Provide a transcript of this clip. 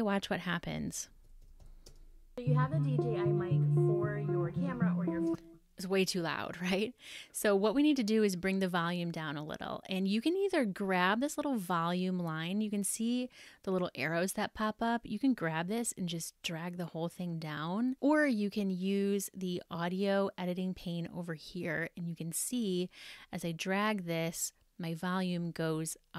Watch what happens. So you have the DJI mic for your camera or your phone. It's way too loud, right? So what we need to do is bring the volume down a little, and you can either grab this little volume line. You can see the little arrows that pop up. You can grab this and just drag the whole thing down, or you can use the audio editing pane over here, and you can see as I drag this, my volume goes